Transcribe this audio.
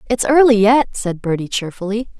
"It's early yet," said Bertie cheerfully.